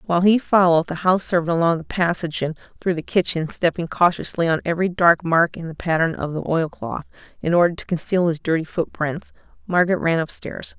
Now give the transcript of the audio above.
while he followed the house servant along the passage and through the kitchen, stepping cautiously on every dark mark in the pattern of the oilcloth in order to conceal his dirty footprints. Margaret ran upstairs.